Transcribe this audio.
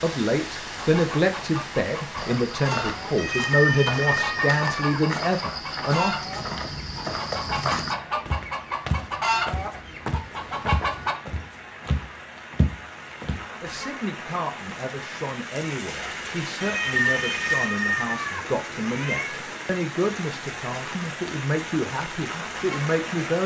Of late, the neglected bed in the Temple court is known him more scantily than ever, and often if Sydney Carton ever shone anywhere, he certainly never shone in the house of Doctor Manette. Any good, Mr. Carton? If it would make you happy, it would make me very